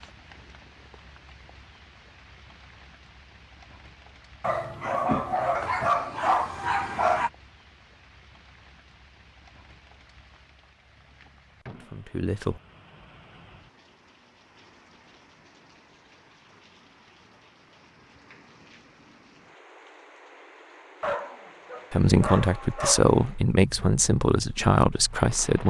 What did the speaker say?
I'm too little. Comes in contact with the soul, it makes one simple as a child, as Christ said,